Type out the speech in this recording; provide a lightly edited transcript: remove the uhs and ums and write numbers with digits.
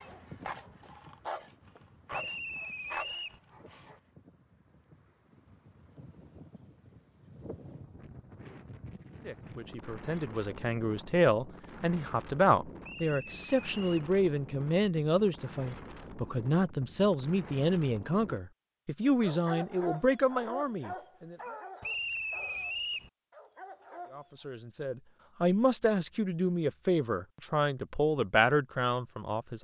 stick, which he pretended was a kangaroo's tail, and he hopped about. They are exceptionally brave in commanding others to fight, but could not themselves meet the enemy and conquer. If you resign, it will break up my army. And then the officers and said, I must ask you to do me a favor, trying to pull the battered crown from off his